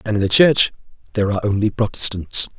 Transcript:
and in the church there are only Protestants.